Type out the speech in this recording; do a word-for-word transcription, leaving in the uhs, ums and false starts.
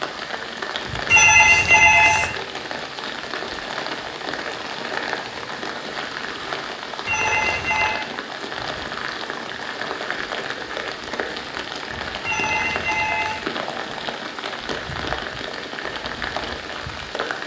(no speech)